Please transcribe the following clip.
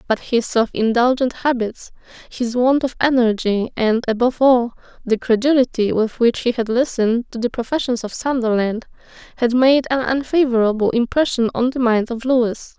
but his self-indulgent habits, his want of energy, and, above all, the credulity with which he had listened to the professions of Sunderland, had made an unfavourable impression on the mind of Lewis.